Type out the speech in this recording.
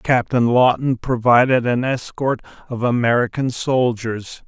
Captain Lawton provided an escort of American soldiers.